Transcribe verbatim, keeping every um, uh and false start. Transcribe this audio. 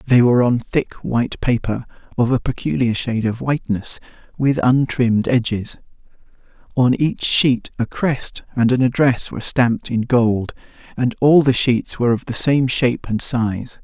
They were on thick white paper of a peculiar shade of whiteness, with untrimmed edges. On each sheet a crest and an address were stamped in gold, and all the sheets were of the same shape and size.